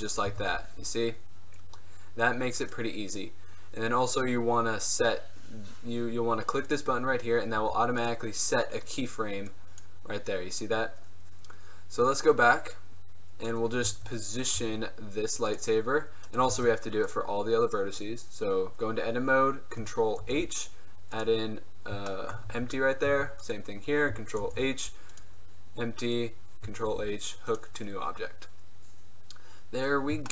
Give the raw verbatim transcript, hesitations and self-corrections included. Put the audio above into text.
just like that. You see, that makes it pretty easy. And then also you want to set you you want to click this button right here, and that will automatically set a keyframe right there. You see that? So let's go back and we'll just position this lightsaber, and also we have to do it for all the other vertices. So go into edit mode, control H, add in uh, empty right there. Same thing here, control H, empty, control H, hook to new object. There we go.